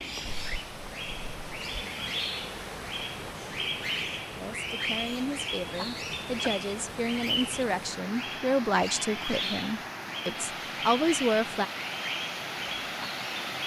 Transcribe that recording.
Declaring in his favor, the judges, fearing an insurrection, were obliged to acquit him. Always wore a flat